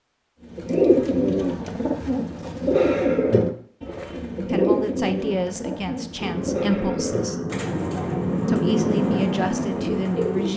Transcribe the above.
Can hold its ideas against chance impulses, so easily be adjusted to the new regime.